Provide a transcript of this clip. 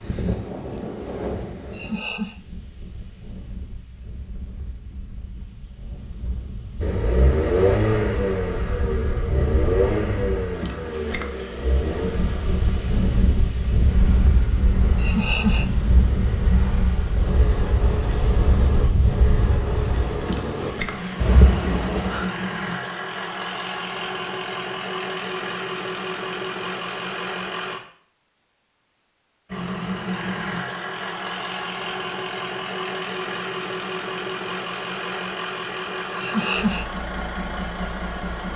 (no speech)